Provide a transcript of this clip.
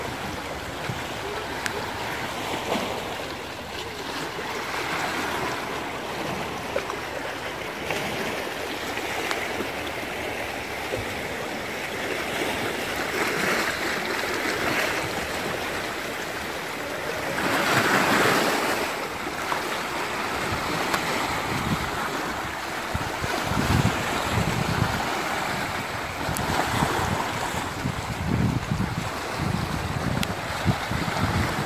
(no speech)